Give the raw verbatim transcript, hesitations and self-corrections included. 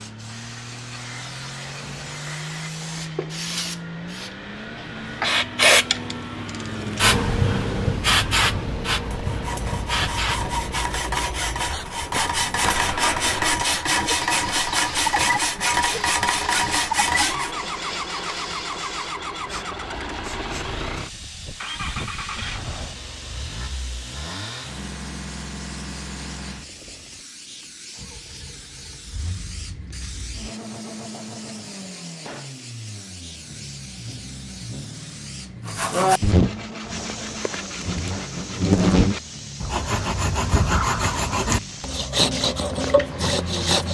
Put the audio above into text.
(no speech)